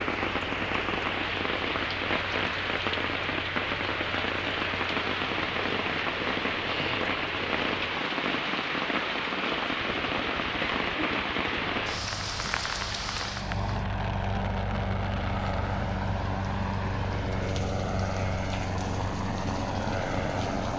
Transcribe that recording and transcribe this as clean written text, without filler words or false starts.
(no speech)